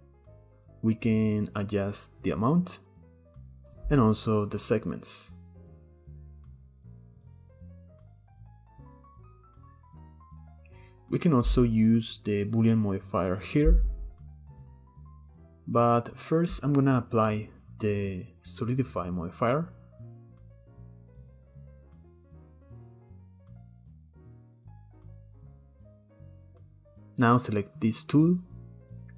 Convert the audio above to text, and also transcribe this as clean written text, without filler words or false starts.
We can adjust the amount and also the segments. We can also use the Boolean modifier here, but first I'm gonna apply the solidify modifier. Now select this tool